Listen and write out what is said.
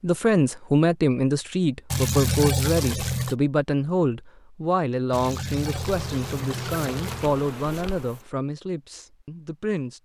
The friends who met him in the street were purpose ready to be buttonholed, while a long string of questions of this kind followed one another from his lips. The prince